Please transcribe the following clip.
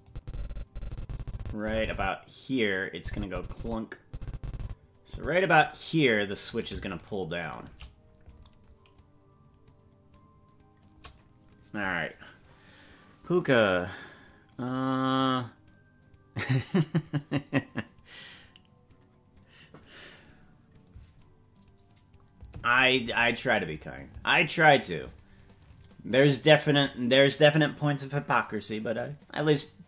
right about here, it's going to go clunk. So right about here, the switch is going to pull down. Alright. Hookah. I try to be kind. I try to. There's definite points of hypocrisy, but I at least